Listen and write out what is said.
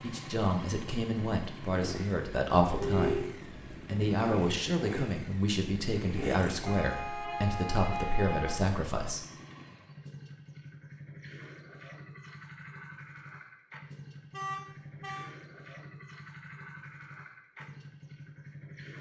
Each dawn as it came and went brought us nearer to that awful time, and the hour was surely coming when we should be taken to the outer square and to the top of the pyramid of sacrifice.